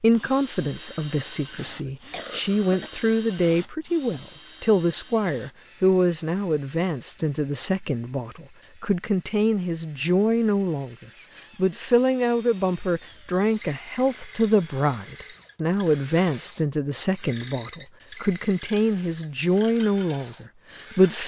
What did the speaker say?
In confidence of this secrecy, she went through the day pretty well, till the Squire, who was now advanced into the second bottle, could contain his joy no longer, but filling out a bumper, drank a health to the bride.